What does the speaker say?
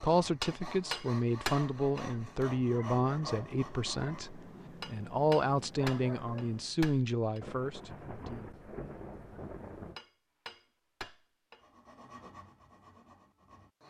Call certificates were made fundable in 30-year bonds at 8%, and all outstanding on the ensuing July 1st were due.